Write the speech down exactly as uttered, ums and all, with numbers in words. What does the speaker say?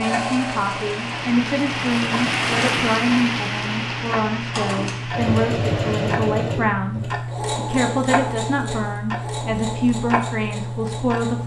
Making coffee, and if it is green, let it dry in the oven or on a stove, then roast it till it is a light brown. Be careful that it does not burn, as a few burnt grains will spoil the